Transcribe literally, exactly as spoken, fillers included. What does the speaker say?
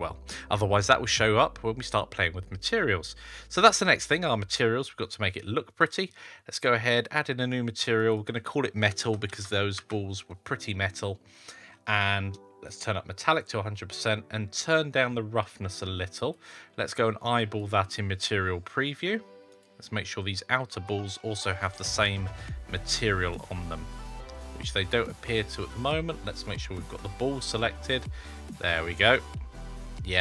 well, otherwise that will show up when we start playing with materials. So that's the next thing, our materials. We've got to make it look pretty. Let's go ahead, add in a new material. We're going to call it metal because those balls were pretty metal. And let's turn up metallic to one hundred percent and turn down the roughness a little. Let's go and eyeball that in material preview. Let's make sure these outer balls also have the same material on them, which they don't appear to at the moment. Let's make sure we've got the ball selected. There we go.